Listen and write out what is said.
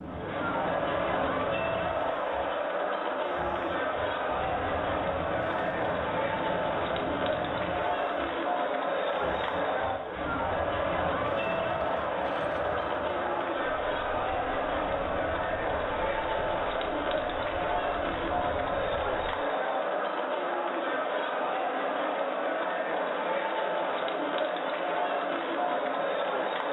(no speech)